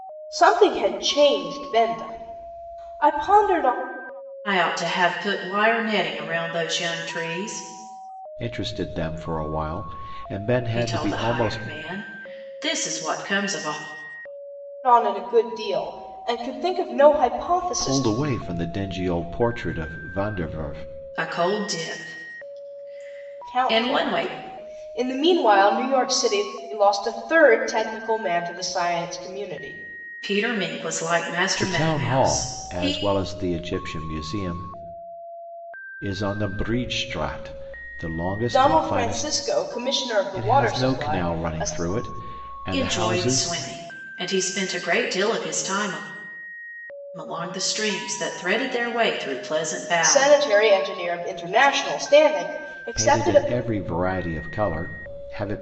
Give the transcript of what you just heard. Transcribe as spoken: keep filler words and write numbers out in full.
Something had changed Benda. I pondered on... I ought to have put wire netting around those young trees. Interested them for a while, and Ben had to be almost... man, this is what comes of a... on it a good deal, and could think of no hypothesis... pulled away from the dingy old portrait of Van der Werf. A cold dip. Count in one way. In the meanwhile, New York City lost a third technical man to the science community. Peter Mink was like Master Madhouse. The town hall, as he... well as the Egyptian Museum, is on the Breedstraat, the longest Donald and finest... Francisco, commissioner of the it water supply... It has no canal running through it, and the houses... swimming, and he spent a great deal of his time along the streams that threaded their way through Pleasant Valley. Sanitary engineer of international standing accepted... painted in every variety of color, have it